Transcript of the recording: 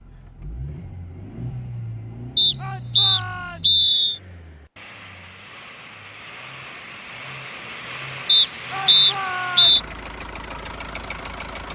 Advance!